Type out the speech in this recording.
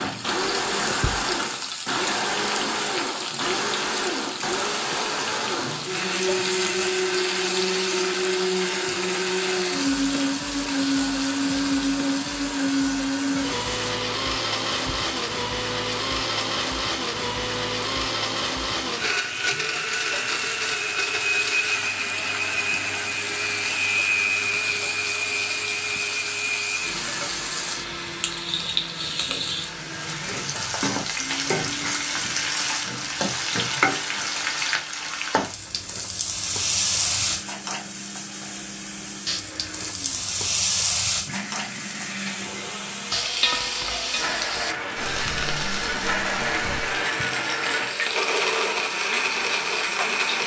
(no speech)